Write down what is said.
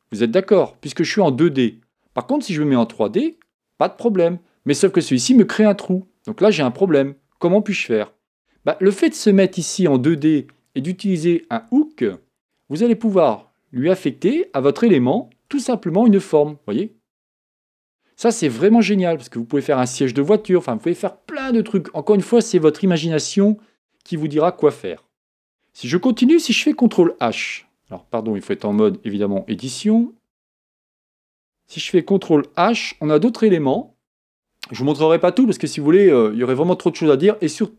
Vous êtes d'accord? Puisque je suis en 2D. Par contre, si je me mets en 3D, pas de problème. Mais sauf que celui-ci me crée un trou. Donc là, j'ai un problème. Comment puis-je faire? Le fait de se mettre ici en 2D et d'utiliser un hook, vous allez pouvoir lui affecter à votre élément tout simplement une forme. Voyez? Ça, c'est vraiment génial parce que vous pouvez faire un siège de voiture. Enfin, vous pouvez faire plein de trucs. Encore une fois, c'est votre imagination qui vous dira quoi faire. Si je continue, si je fais CTRL H, alors pardon, il faut être en mode évidemment édition. Si je fais CTRL H, on a d'autres éléments. Je ne vous montrerai pas tout parce que si vous voulez, il y aurait vraiment trop de choses à dire. Et surtout,